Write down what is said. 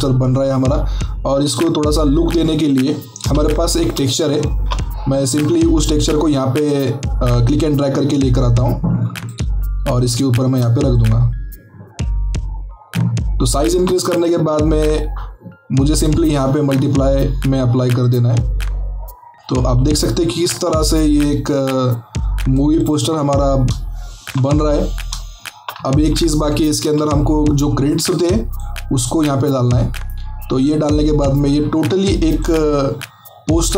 बन रहा है हमारा। और इसको थोड़ा सा लुक देने के लिए हमारे पास एक टेक्सचर है, मैं सिंपली उस टेक्सचर को यहाँ पे क्लिक एंड ड्रैग करके लेकर आता हूँ और इसके ऊपर मैं यहाँ पे रख दूँगा। तो साइज़ इंक्रीज करने के बाद में मुझे सिंपली यहाँ पे मल्टीप्लाई में अप्लाई कर देना है। तो आप देख सकते हैं कि किस तरह से ये एक मूवी पोस्टर हमारा बन रहा है। अब एक चीज़ बाकी है, इसके अंदर हमको जो क्रेडिट्स होते हैं उसको यहाँ पे डालना है। तो ये डालने के बाद में ये टोटली एक पोस्टर